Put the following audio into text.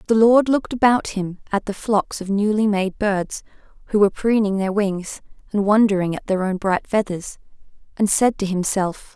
The Lord looked about him at the flocks of newly made birds, who were preening their wings and wondering at their own bright feathers, and said to himself,